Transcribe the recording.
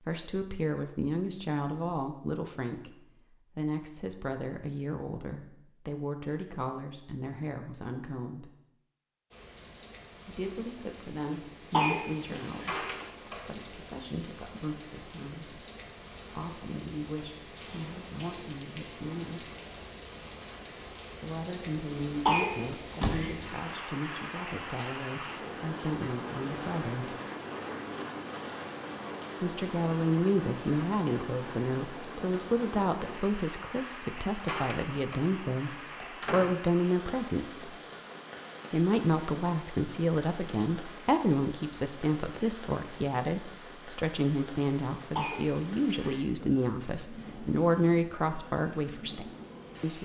First to appear was the youngest child of all, little Frank. The next his brother, a year older. They wore dirty collars, and their hair was uncombed. He did what he could for them in leisure hours, but his profession took up most of his time. Often he wished he had more time to his family. The letters and balloons and notes had been dispatched to Mr. Robert Galloway by boatman on the Friday. Mr. Galloway knew that he had enclosed the note. There was little doubt that both his clerks could testify that he had done so, for it was done in their presence. They might melt the wax and seal it up again. Everyone keeps a stamp of this sort, he added, stretching his hand out for the seal usually used in the office, an ordinary crossbar wafer stamp.